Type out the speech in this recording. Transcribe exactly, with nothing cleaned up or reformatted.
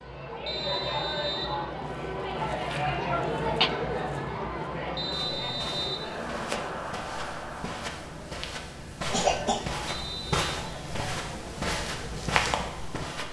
(no speech)